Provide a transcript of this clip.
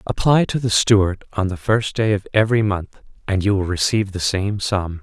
Apply to the steward on the first day of every month, and you will receive the same sum.